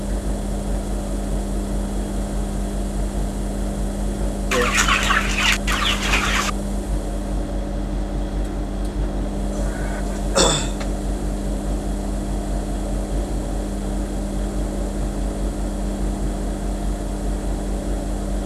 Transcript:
(no speech)